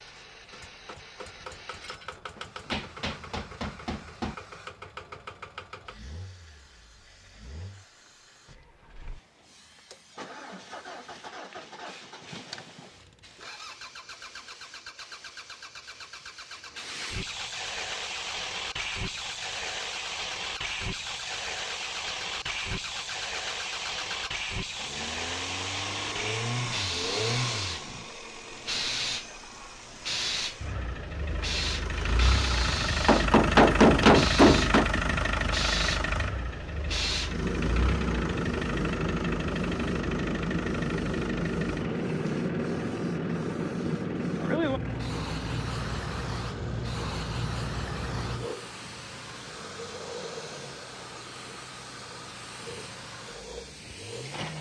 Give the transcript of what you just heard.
(no speech)